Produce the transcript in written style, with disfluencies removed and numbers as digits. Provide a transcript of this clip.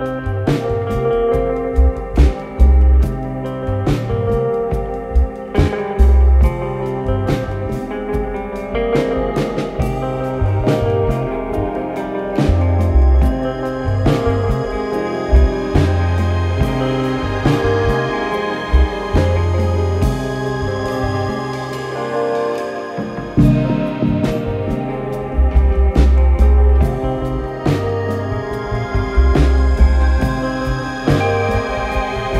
(no speech)